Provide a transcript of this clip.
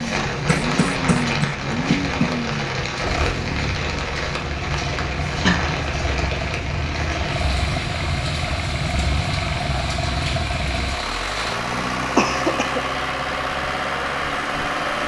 (no speech)